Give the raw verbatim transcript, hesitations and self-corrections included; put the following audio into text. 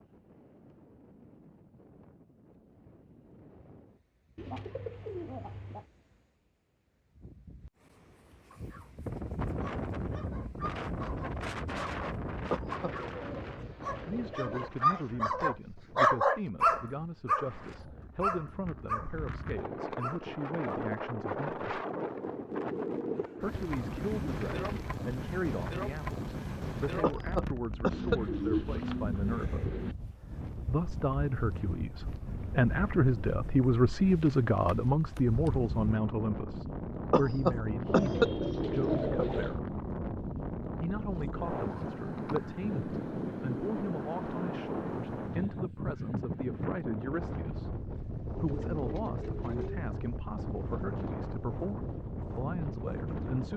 These judges could never be mistaken, because Themis, the goddess of justice, held in front of them a pair of scales in which she weighed the actions of men. Hercules killed the dragon and carried off the apples, but they were afterwards restored to their place by Minerva. Thus died Hercules, and after his death he was received as a god amongst the immortals on Mount Olympus, where he married Hebe, Jove's cupbearer. He not only caught the monster, but tamed it, and bore him aloft on his shoulders into the presence of the affrighted Eurystheus, who was at a loss to find a task impossible for Hercules to perform. The lion's lair, and